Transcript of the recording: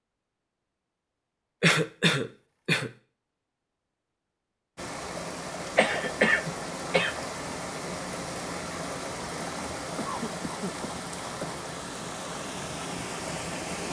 (no speech)